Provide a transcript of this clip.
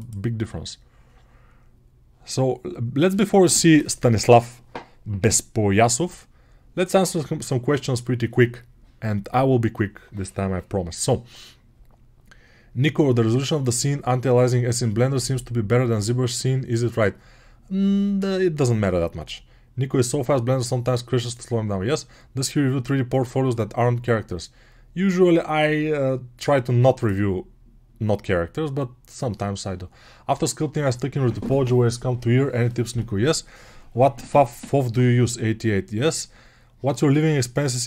big difference. So let's, before we see Stanislav Bespoyasov, let's answer some questions pretty quick, and I will be quick this time, I promise. So, Nico, the resolution of the scene anti-aliasing as in Blender seems to be better than ZBrush scene, is it right? It doesn't matter that much. Nico is so fast, Blender sometimes crashes to slow him down. Yes, does he review 3D portfolios that aren't characters? Usually I try to not review not characters, but sometimes I do. After sculpting, I stick in with the topology where it's come to here. Any tips, Nico? Yes. What FOV do you use? 88. Yes. What's your living expenses